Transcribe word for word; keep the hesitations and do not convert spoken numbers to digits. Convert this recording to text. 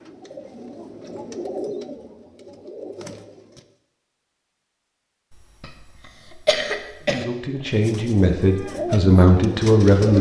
The resulting change in method has amounted to a revolution.